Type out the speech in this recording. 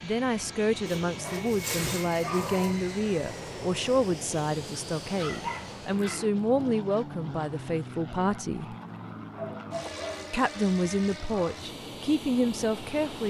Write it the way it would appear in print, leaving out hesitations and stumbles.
Then I skirted amongst the woods until I had regained the rear, or shoreward side of the stockade, and was soon warmly welcomed by the faithful party. Captain was in the porch, keeping himself carefully